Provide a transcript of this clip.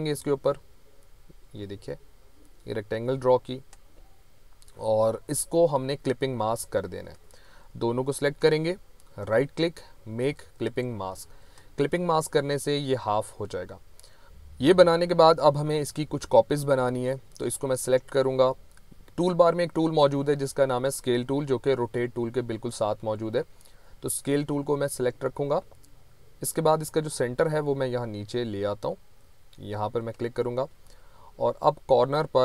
इसके ऊपर, ये देखिए ये रेक्टेंगल ड्रॉ की और इसको हमने क्लिपिंग मास्क कर देना है। दोनों को सिलेक्ट करेंगे, right click, make clipping mask. Clipping mask करने से ये हाफ हो जाएगा। ये बनाने के बाद अब हमें इसकी कुछ कॉपीज़ बनानी है, तो इसको मैं सिलेक्ट करूँगा। टूल बार में एक टूल मौजूद है जिसका नाम है स्केल टूल, जो कि रोटेट टूल के बिल्कुल साथ मौजूद है। तो स्केल टूल को मैं सिलेक्ट रखूँगा। इसके बाद इसका जो सेंटर है वो मैं यहाँ नीचे ले आता हूँ, यहाँ पर मैं क्लिक करूँगा और अब कॉर्नर पर